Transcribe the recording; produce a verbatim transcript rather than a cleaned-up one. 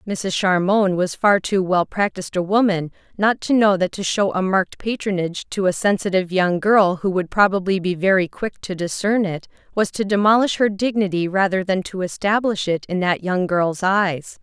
Missus Charmone was far too well-practiced a woman not to know that to show a marked patronage to a sensitive young girl who would probably be very quick to discern it was to demolish her dignity rather than to establish it in that young girl's eyes.